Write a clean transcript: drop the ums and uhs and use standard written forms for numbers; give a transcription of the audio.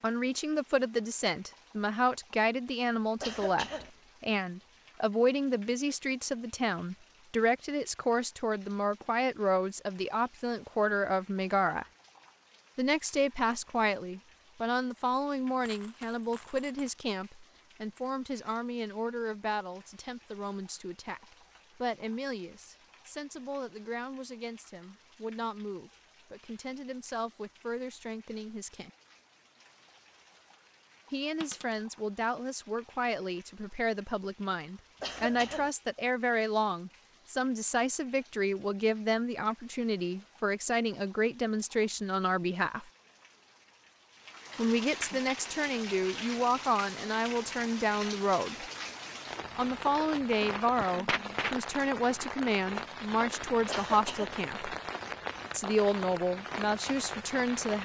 On reaching the foot of the descent, Mahout guided the animal to the left, and, avoiding the busy streets of the town, directed its course toward the more quiet roads of the opulent quarter of Megara. The next day passed quietly, but on the following morning Hannibal quitted his camp and formed his army in order of battle to tempt the Romans to attack. But Aemilius, sensible that the ground was against him, would not move, but contented himself with further strengthening his camp. He and his friends will doubtless work quietly to prepare the public mind, and I trust that ere very long, some decisive victory will give them the opportunity for exciting a great demonstration on our behalf. When we get to the next turning, you walk on, and I will turn down the road. On the following day, Varro, whose turn it was to command, marched towards the hostile camp. To the old noble, Malchus returned to the